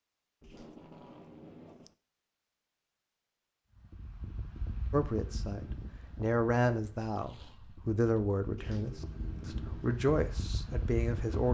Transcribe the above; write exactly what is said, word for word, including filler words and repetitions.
Appropriate side, ne'er ran as thou, who thitherward returnest. Rejoice at being of his order.